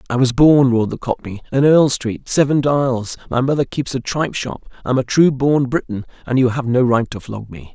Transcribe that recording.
I was born, roared the Cockney, in Earl Street, 7 Dials. My mother keeps a tripe shop. I'm a true-born Briton, and you have no right to flog me.